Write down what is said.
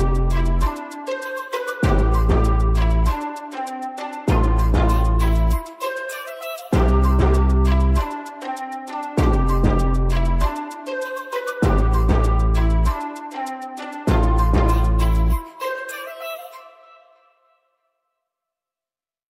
(no speech)